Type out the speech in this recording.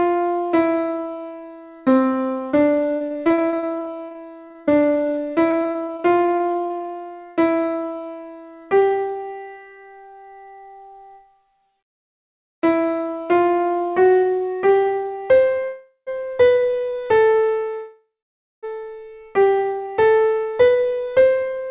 (no speech)